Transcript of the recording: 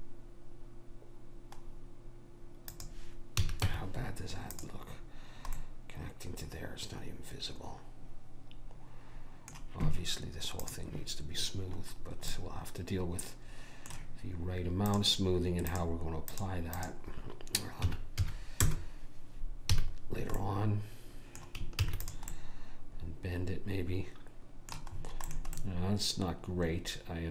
How bad does that look? Connecting to there, it's not even visible. Obviously this whole thing needs to be smooth, but we'll have to deal with the right amount of smoothing and how we're going to apply that later on. And bend it maybe. No, that's not great. I